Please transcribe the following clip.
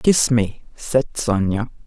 "Kiss me," said Sonia.